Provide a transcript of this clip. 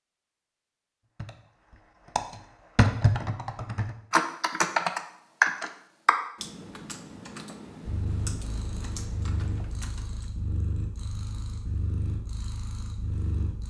(no speech)